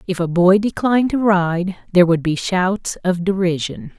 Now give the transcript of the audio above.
If a boy declined to ride, there would be shouts of derision.